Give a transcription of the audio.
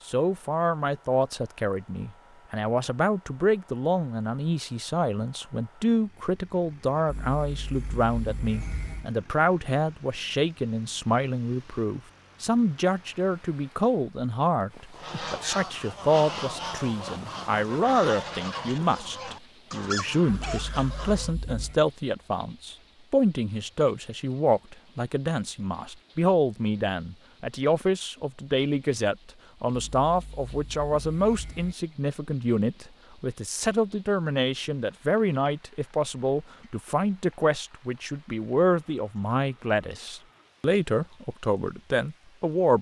So far my thoughts had carried me, and I was about to break the long and uneasy silence when 2 critical dark eyes looked round at me, and the proud head was shaken in smiling reproof. Some judged her to be cold and hard, but such a thought was treason. I rather think you must. He resumed his unpleasant and stealthy advance, pointing his toes as he walked like a dancing master. Behold me then, at the office of the Daily Gazette, on the staff of which I was a most insignificant unit, with the settled determination that very night, if possible, to find the quest which should be worthy of my Gladys. Later, October the 10th, a war